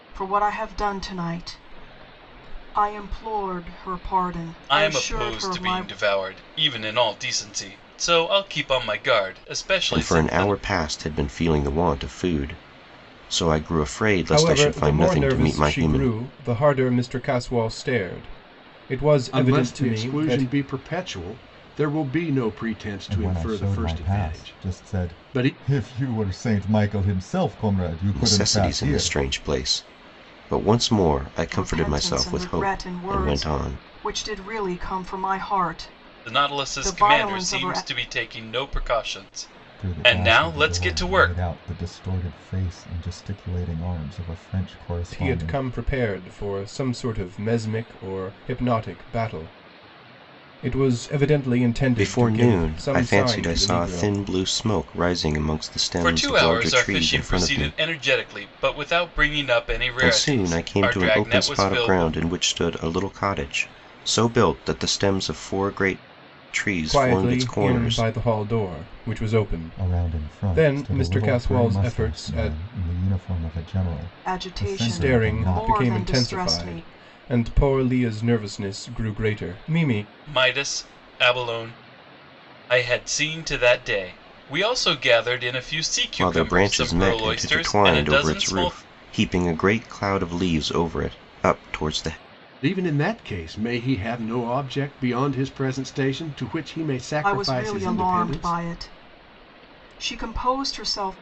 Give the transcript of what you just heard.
for what I have done tonight. I implored her pardon. I am opposed to being devoured, even in all decency, so I'll keep on my guard, especially and for an hour past had been feeling the want of food. So I grew afraid lest I should find nothing to meet my human. Grew, the harder Mr. Caswall stared. It was evident to me that... Unless the exclusion be perpetual, there will be no pretense to infer the first advantage. Just said, but if you were St. Michael himself, comrade, you couldn't necessities in this strange place. But once more I comforted myself with hope and went on. Which did really come from my heart. The Nautilus's commander seems to be taking no precautions. And now let's get to work. Out the distorted face and gesticulating arms of a French correspondent. He had come prepared for some sort of mesmic or hypnotic battle. It was evidently intended before noon, I fancied I saw a thin blue smoke rising amongst the stems of larger trees in front of me. For 2 hours our fishing proceeded energetically, but without bringing up any rarities. And soon I came to an open spot of ground in which stood a little cottage, so built that the stems of 4 great trees formed its corners. By the hall door, which was open. Around in front, then Mr. Caswall's efforts at in the uniform of a general. Agitation, staring became intensified. And poor Leah's nervousness grew greater. Mimi, Midas, Abalone, I had seen to that day. We also gathered in a few sea cucumbers, while their branches met and intertwined over its roof, heaping a great cloud of leaves over it, up towards the... Even in that case, may he have no object beyond his present station to which he may sacrifice his independence? I was really alarmed by it. She composed herself